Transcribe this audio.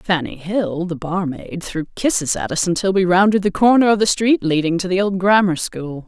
Fanny Hill, the barmaid, threw kisses at us until we rounded the corner of the street leading to the old grammar school.